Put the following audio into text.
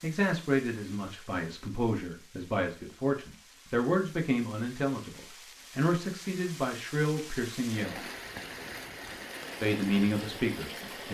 exasperated as much by his composure as by his good fortune. Their words became unintelligible, and were succeeded by shrill, piercing yells. Obeyed the meaning of the speakers,